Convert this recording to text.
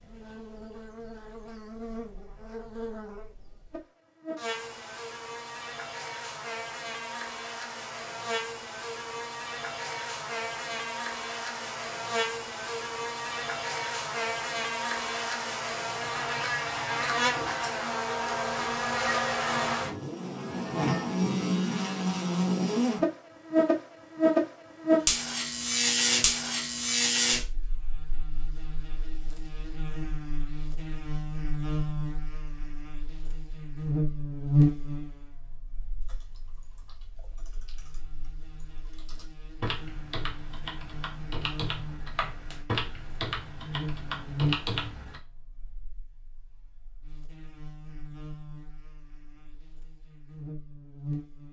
(no speech)